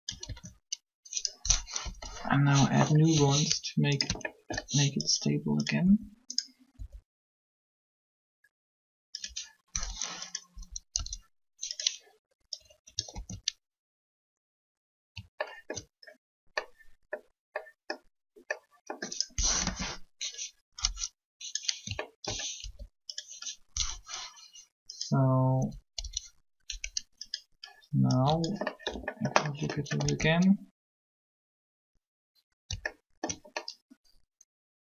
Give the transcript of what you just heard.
And now add new ones to make it stable again. So now I can look at it again.